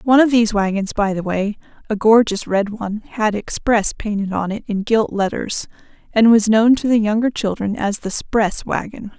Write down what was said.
One of these wagons, by the way, a gorgeous red one, had Express painted on it in gilt letters, and was known to the younger children as the Spress wagon.